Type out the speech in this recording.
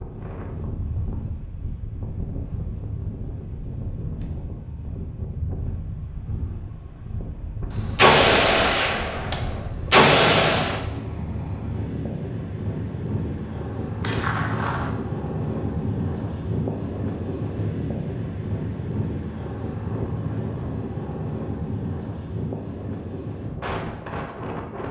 (no speech)